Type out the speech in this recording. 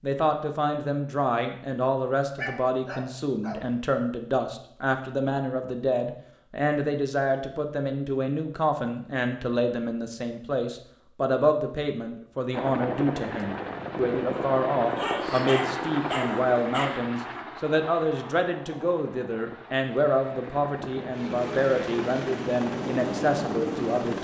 They thought to find them dry, and all the rest of the body consumed and turned to dust, after the manner of the dead, and they desired to put them into a new coffin, and to lay them in the same place, but above the pavement, for the honour due to him, with afar off, amid steep and wild mountains, so that others dreaded to go thither, and whereof the poverty and barbarity rendered them inaccessible to other